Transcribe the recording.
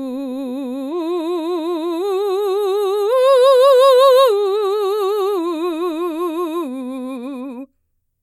(no speech)